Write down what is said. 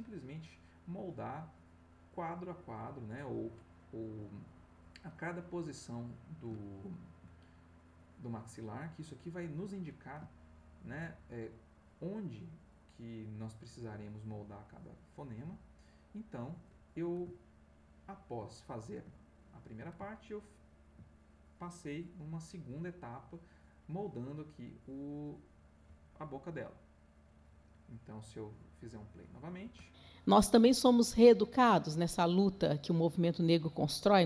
simplesmente moldar quadro a quadro, né, ou a cada posição do maxilar, que isso aqui vai nos indicar, né, onde que nós precisaremos moldar cada fonema. Então, após fazer a primeira parte, eu passei uma segunda etapa moldando aqui a boca dela. Então, se eu fizer um play novamente... Nós também somos reeducados nessa luta que o movimento negro constrói